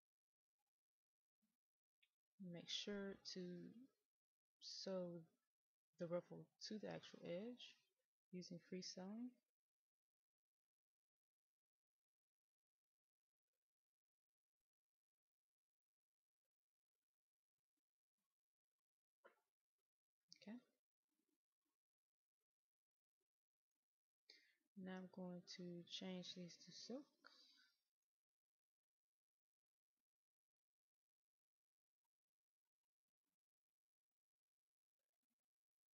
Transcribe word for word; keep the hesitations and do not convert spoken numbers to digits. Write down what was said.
Make sure to sew the ruffle to the actual edge using free sewing. Okay. Now I'm going to change these to silk.